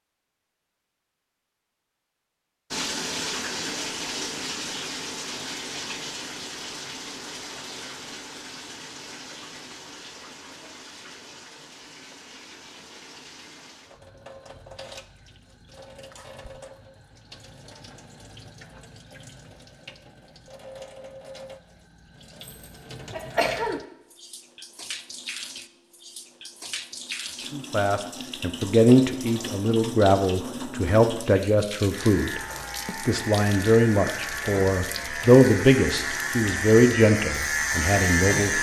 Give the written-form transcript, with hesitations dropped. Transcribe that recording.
Too fast and forgetting to eat a little gravel to help digest her food. This lion very much, for though the biggest, he was very gentle and had a noble